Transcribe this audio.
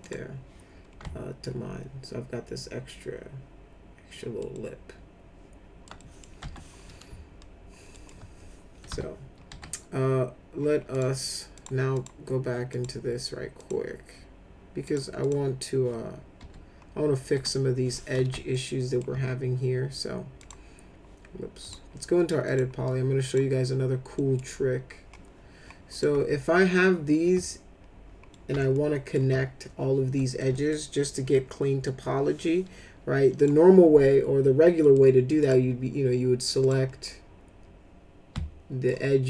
there to mine. So I've got this extra little lip. So let us now go back into this right quick, because I want to fix some of these edge issues that we're having here. So oops, let's go into our edit poly. I'm going to show you guys another cool trick. So if I have these and I want to connect all of these edges just to get clean topology, right? The normal way, or the regular way to do that, you would select the edge